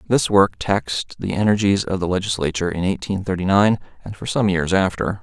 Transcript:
This work taxed the energies of the legislature in 1839 and for some years after.